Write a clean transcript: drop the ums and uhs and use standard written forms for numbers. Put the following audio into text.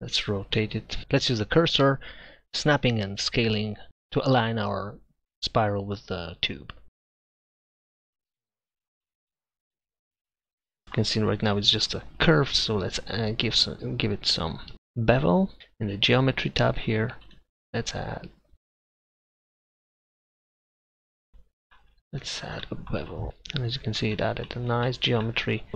Let's rotate it. Let's use the cursor, snapping and scaling to align our spiral with the tube. You can see right now it's just a curve, so let's give it some bevel. In the geometry tab here, let's add a bevel, and as you can see, it added a nice geometry.